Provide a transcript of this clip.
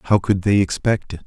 How could they expect it?